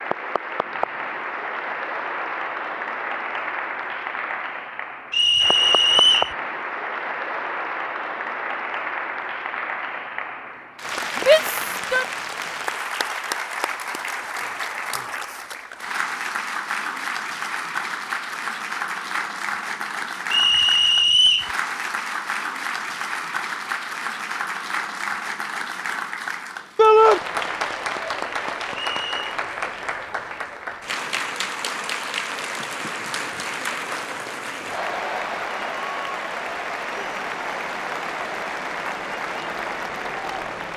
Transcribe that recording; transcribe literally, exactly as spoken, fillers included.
(no speech)